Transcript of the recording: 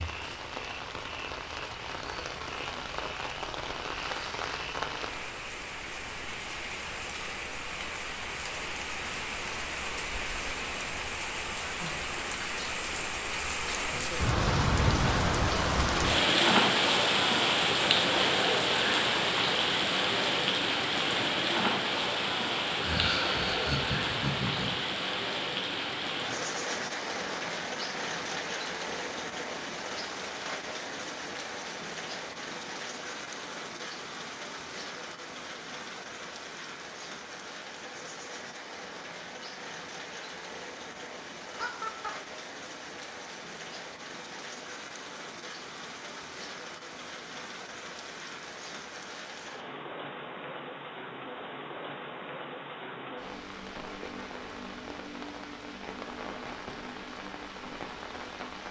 (no speech)